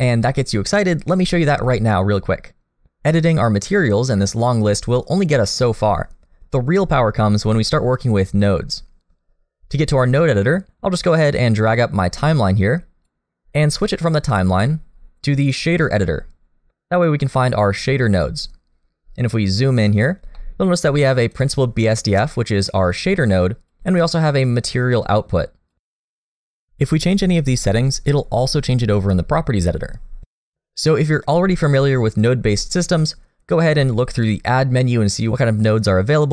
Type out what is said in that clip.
and that gets you excited, let me show you that right now real quick. Editing our materials in this long list will only get us so far. The real power comes when we start working with nodes. To get to our node editor, I'll just go ahead and drag up my timeline here, and switch it from the timeline to the shader editor. That way we can find our shader nodes. And if we zoom in here, you'll notice that we have a principled BSDF, which is our shader node, and we also have a material output. If we change any of these settings, it'll also change it over in the properties editor. So if you're already familiar with node-based systems, go ahead and look through the add menu and see what kind of nodes are available.